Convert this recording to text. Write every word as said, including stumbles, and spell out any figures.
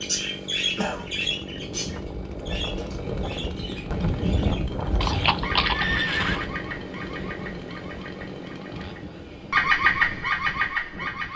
(no speech)